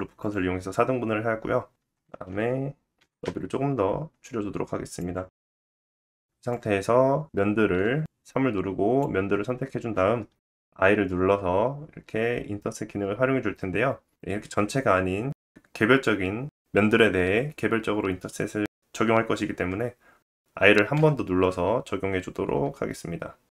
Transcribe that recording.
루프컷을 이용해서 4등분을 하고요. 그 다음에 너비를 조금 더 줄여주도록 하겠습니다. 이 상태에서 면들을 3을 누르고 면들을 선택해 준 다음 I를 눌러서 이렇게 인서트 기능을 활용해 줄 텐데요. 이렇게 전체가 아닌 개별적인 면들에 대해 개별적으로 인터셋을 적용할 것이기 때문에 I를 한 번 더 눌러서 적용해 주도록 하겠습니다.